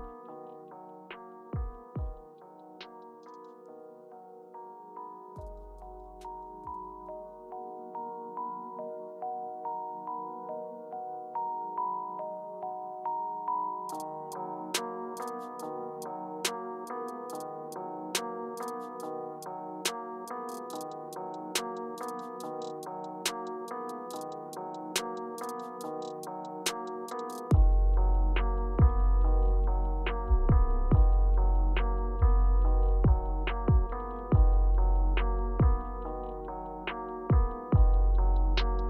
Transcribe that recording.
(no speech)